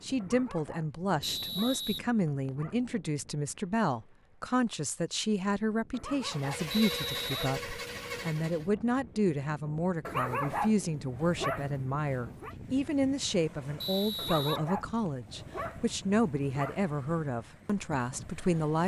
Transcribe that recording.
She dimpled and blushed most becomingly when introduced to Mr. Bell, conscious that she had her reputation as a beauty to keep up, and that it would not do to have a Mordecai refusing to worship and admire, even in the shape of an old fellow of a college, which nobody had ever heard of. Contrast between the life